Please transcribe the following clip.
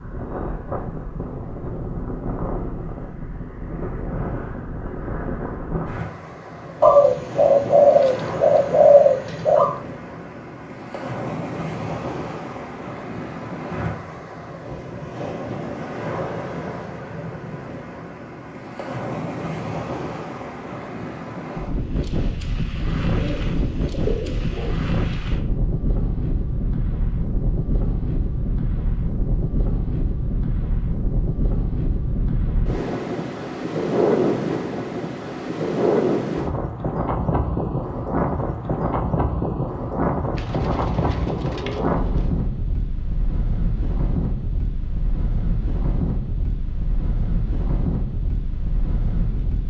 (no speech)